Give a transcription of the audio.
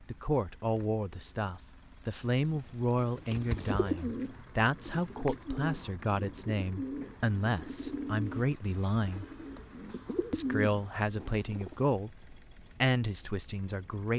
The court all wore the stuff, the flame of royal anger dying. That's how court plaster got its name, unless I'm greatly lying. His grill has a plating of gold, and his twistings are great.